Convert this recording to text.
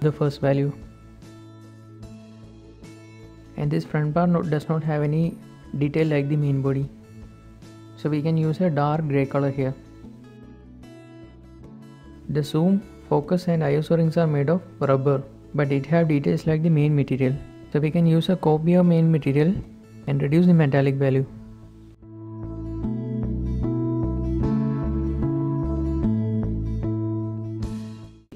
the first value. And this front bar does not have any detail like the main body, so we can use a dark grey color here. The zoom, focus and ISO rings are made of rubber, but it have details like the main material, so we can use a copy of main material and reduce the metallic value.